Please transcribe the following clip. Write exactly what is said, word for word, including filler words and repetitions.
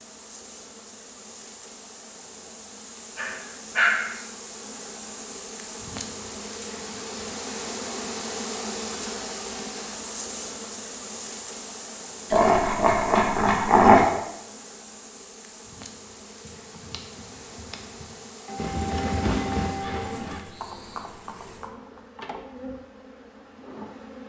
(no speech)